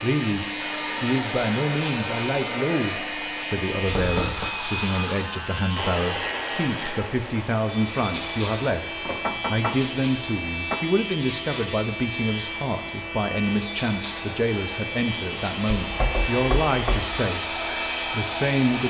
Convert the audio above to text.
Really, he is by no means a light load, said the other bearer, sitting on the edge of the hand-barrow. Keep the 50,000 francs you have left. I give them to you. He would have been discovered by the beating of his heart if by any mischance the jailers had entered at that moment. Your life is safe. The same with the